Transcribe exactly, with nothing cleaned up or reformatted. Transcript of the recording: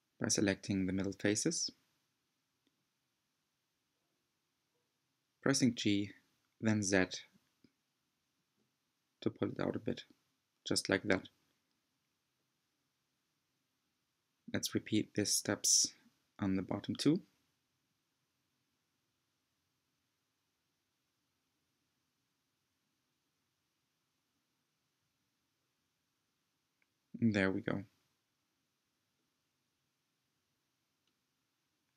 by selecting the middle faces, pressing G, then Z to pull it out a bit, just like that. Let's repeat these steps on the bottom two. And there we go.